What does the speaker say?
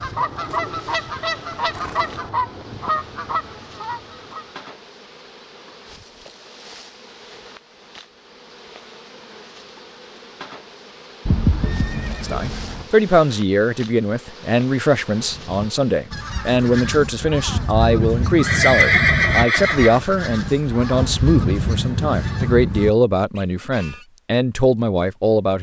£30 a year to begin with, and refreshments on Sunday. And when the church is finished, I will increase the salary. I accepted the offer, and things went on smoothly for some time. A great deal about my new friend, and told my wife all about